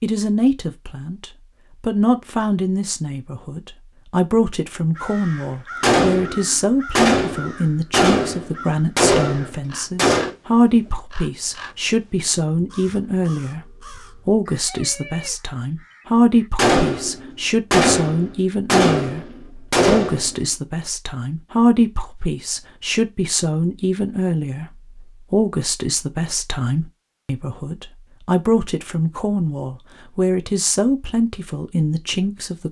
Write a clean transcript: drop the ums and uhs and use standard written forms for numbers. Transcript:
It is a native plant, but not found in this neighbourhood. I brought it from Cornwall, where it is so plentiful in the chinks of the granite stone fences. Hardy poppies should be sown even earlier. August is the best time. Hardy poppies should be sown even earlier. August is the best time. Hardy poppies should be sown even earlier. August is the best time. Neighbourhood. I brought it from Cornwall, where it is so plentiful in the chinks of the